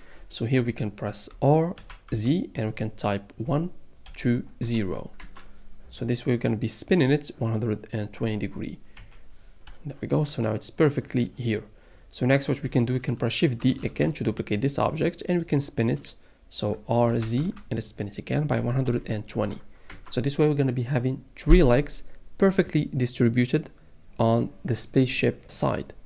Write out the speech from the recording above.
So here we can press RZ and we can type 120. So this way we're going to be spinning it 120 degrees. There we go. So now it's perfectly here. So next what we can do, we can press Shift D again to duplicate this object and we can spin it. So RZ and spin it again by 120. So this way we're going to be having 3 legs perfectly distributed on the spaceship side.